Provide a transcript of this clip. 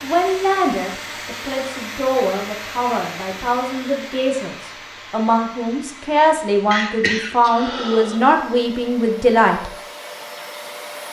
When landed, the cliffs of Dover were covered by thousands of gazers, among whom scarcely one could be found who was not weeping with delight.